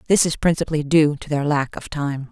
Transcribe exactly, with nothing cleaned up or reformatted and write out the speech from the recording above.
This is principally due to their lack of time.